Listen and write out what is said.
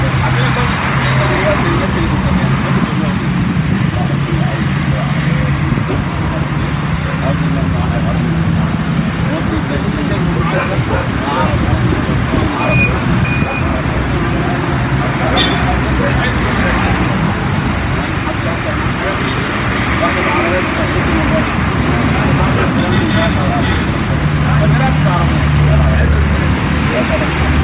(no speech)